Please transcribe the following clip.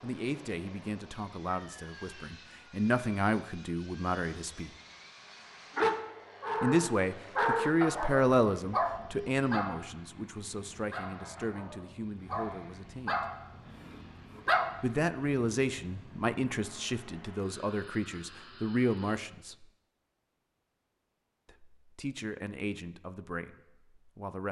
On the 8th day he began to talk aloud instead of whispering, and nothing I could do would moderate his speed. In this way, the curious parallelism to animal motions, which was so striking and disturbing to the human beholder, was attained. With that realization, my interest shifted to those other creatures, the real Martians, teacher and agent of the brain, while the rest